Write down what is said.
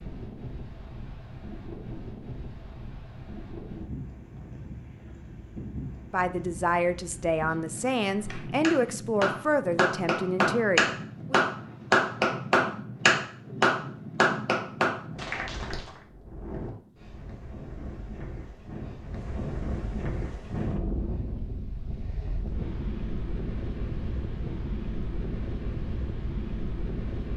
by the desire to stay on the sands and to explore further the tempting interior.